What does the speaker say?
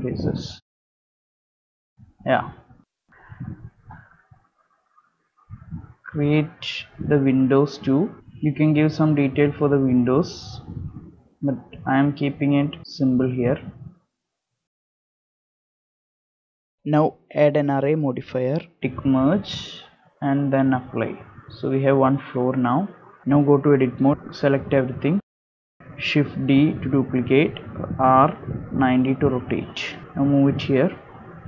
cases. Yeah, create the windows too. You can give some detail for the windows, but I am keeping it simple here. Now add an array modifier, tick merge, and then apply. So we have one floor now. Now go to edit mode, select everything, Shift D to duplicate, R90 to rotate. Now move it here.